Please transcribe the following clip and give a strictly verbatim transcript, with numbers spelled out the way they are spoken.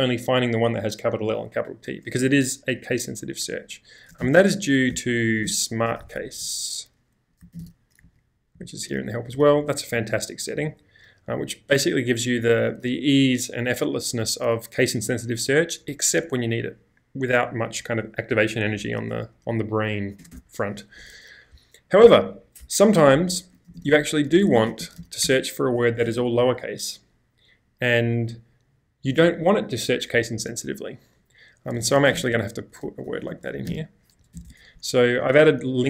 only finding the one that has capital L and capital T, because it is a case-sensitive search. I mean, that is due to SmartCase, which is here in the help as well. That's a fantastic setting, uh, which basically gives you the, the ease and effortlessness of case-insensitive search, except when you need it, without much kind of activation energy on the, on the brain front. However, sometimes you actually do want to search for a word that is all lowercase, and you don't want it to search case insensitively. Um, and so I'm actually going to have to put a word like that in here. So I've added link